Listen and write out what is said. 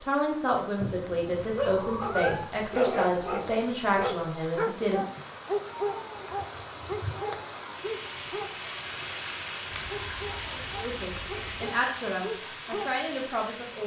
Tarling thought whimsically that this open space exercised the same attraction on him as it did in Atsura, a shrine in the province of